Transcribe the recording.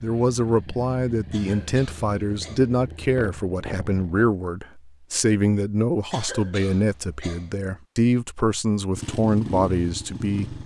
There was a reply that the intent fighters did not care for what happened rearward, saving that no hostile bayonets appeared there. Perceived persons with torn bodies to be